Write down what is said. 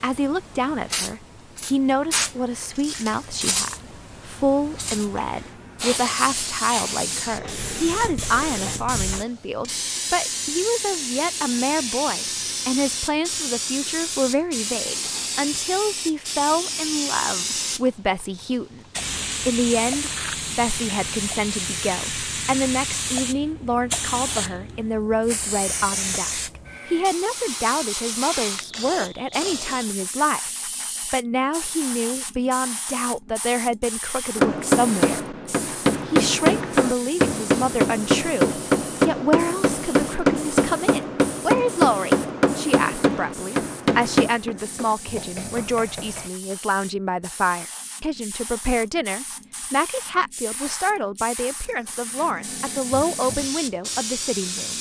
As he looked down at her, he noticed what a sweet mouth she had, full and red, with a half-childlike curve. He had his eye on a farm in Linfield, but he was as yet a mere boy, and his plans for the future were very vague, until he fell in love with Bessie Houghton. In the end, Bessie had consented to go, and the next evening Lawrence called for her in the rose-red autumn dusk. He had never doubted his mother's word at any time in his life, but now he knew beyond doubt that there had been crooked work somewhere. He shrank from believing his mother untrue, yet where else could the crookedness come in? "Where is Laurie?" she asked abruptly, as she entered the small kitchen where George Eastman is lounging by the fire. To prepare dinner, Maggie Hatfield was startled by the appearance of Lawrence at the low open window of the sitting room.